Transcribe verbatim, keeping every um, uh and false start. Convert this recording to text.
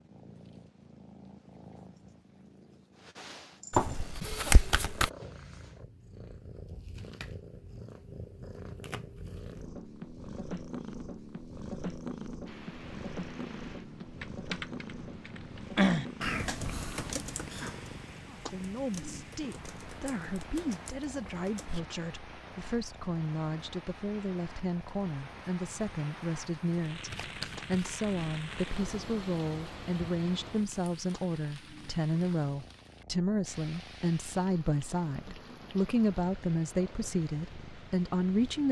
No mistake. There are her being dead as a dried pilchard. The first coin lodged at the further left-hand corner, and the second rested near it. And so on, the pieces were rolled and arranged themselves in order, ten in a row, timorously and side by side, looking about them as they proceeded, and on reaching the